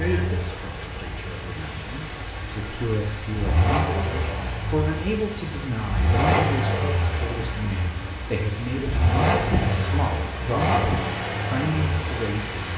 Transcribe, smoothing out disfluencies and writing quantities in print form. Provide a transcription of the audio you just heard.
this picture of the mountain, the purest delight. For unable to deny the Mother's Earth's greatest need, they have made of the mountain the smallest God, claiming the grace of